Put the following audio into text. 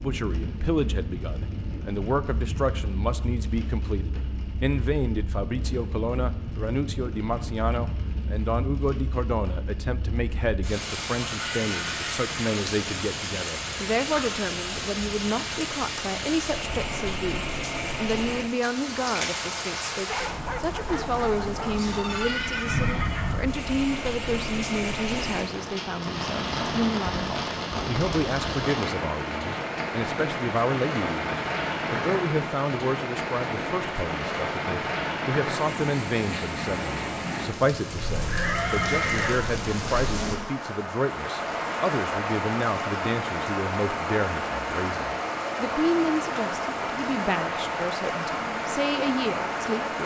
butchery and pillage had begun, and the work of destruction must needs be completed. In vain did Fabrizio Colonna, Ranuzio di Marziano, and Don Ugo di Cordona attempt to make head against the French and Spaniards with such men as they could get together. He therefore determined that he would not be caught by any such tricks as these, and that he would be on his guard if the streets stood. Such of his followers as came within the limits of the city were entertained by the persons near to whose houses they found themselves in the line of battle. We humbly ask forgiveness of our readers, and especially of our lady readers, that where we have found words to describe the first part of the spectacle, we have sought them in vain for the second. Suffice it to say, that just as there had been prizes for feats of adroitness, others were given now to the dancers who were most daring and brazen. The Queen then suggested that he be banished for a certain time, say a year, sleep